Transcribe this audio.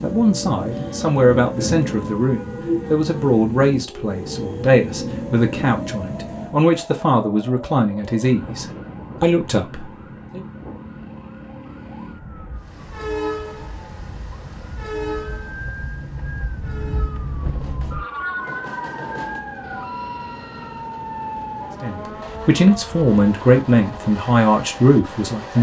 At one side, somewhere about the centre of the room, there was a broad raised place, or dais, with a couch on it, on which the father was reclining at his ease. I looked up. Which in its form and great length and high arched roof was like